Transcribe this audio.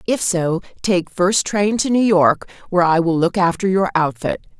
If so, take first train to New York, where I will look after your outfit.